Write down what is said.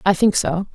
I think so.